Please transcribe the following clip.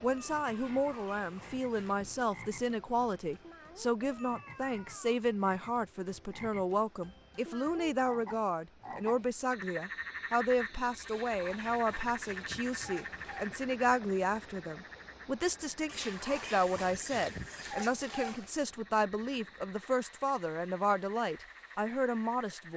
Whence I, who mortal am, feel in myself this inequality, so give not thanks save in my heart for this paternal welcome. If Luni thou regard, and Orbisaglia, how they have passed away, and how are passing Chiusi and Sinigaglia after them, with this distinction take thou what I said, and thus it can consist with thy belief of the first father and of our delight. I heard a modest